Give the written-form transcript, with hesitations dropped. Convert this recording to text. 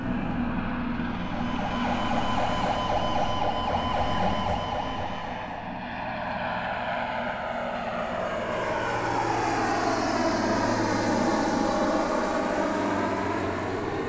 (no speech)